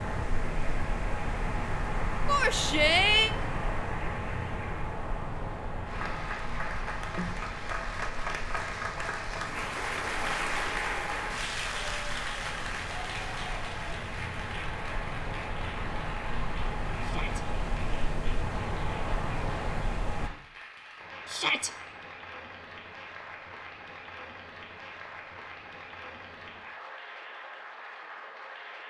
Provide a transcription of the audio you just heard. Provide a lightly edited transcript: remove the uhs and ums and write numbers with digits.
For shame! Shit!